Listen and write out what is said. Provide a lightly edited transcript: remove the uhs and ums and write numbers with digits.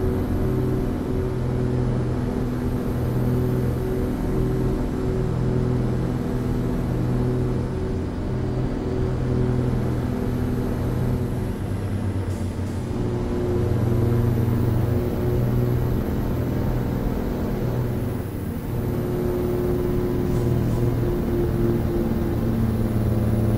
(no speech)